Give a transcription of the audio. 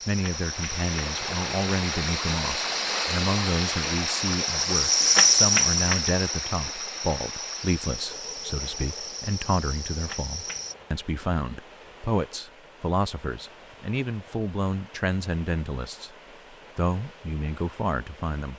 Many of their companions are already beneath the moss, and among those that we see at work, some are now dead at the top, bald, leafless, so to speak, and tottering to their fall. Hence be found poets, philosophers, and even full-blown transcendentalists, though you may go far to find them.